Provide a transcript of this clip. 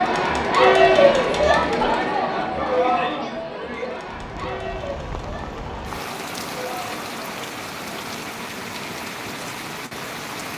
(no speech)